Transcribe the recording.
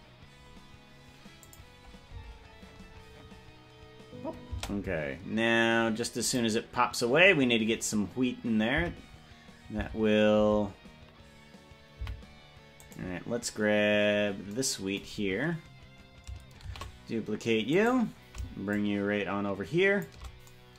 Okay, now just as soon as it pops away, we need to get some wheat in there. That will... Alright, let's grab this wheat here. Duplicate you. Bring you right on over here.